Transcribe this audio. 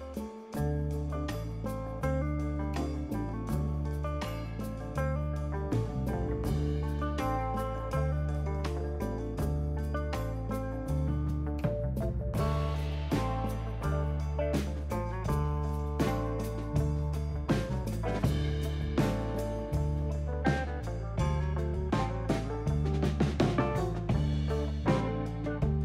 (no speech)